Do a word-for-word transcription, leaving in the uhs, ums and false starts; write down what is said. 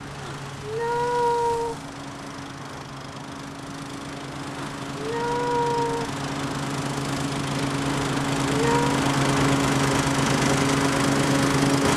No. No. No.